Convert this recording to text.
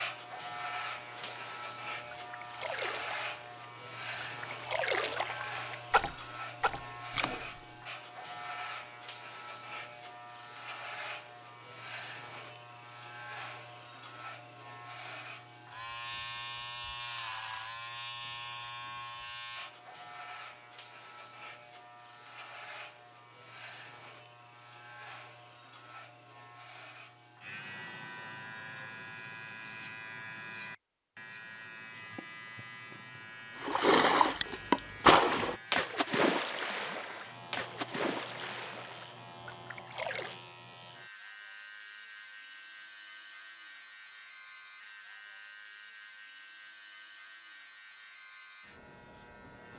(no speech)